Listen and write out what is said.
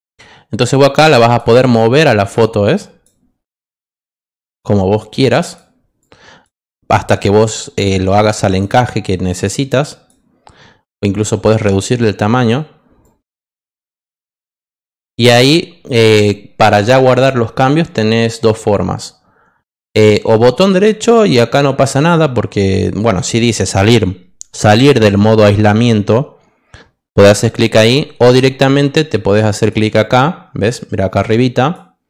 Entonces vos acá la vas a poder mover a la foto, ¿ves? Como vos quieras. Hasta que vos lo hagas al encaje que necesitas. O incluso podés reducirle el tamaño. Y ahí, para ya guardar los cambios, tenés dos formas. O botón derecho, y acá no pasa nada porque, bueno, si dice salir del modo aislamiento, podés hacer clic ahí, o directamente te podés hacer clic acá, ¿ves? Mira acá arribita,